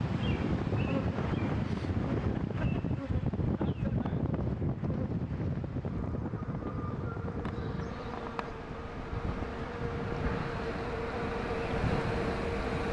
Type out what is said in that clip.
(no speech)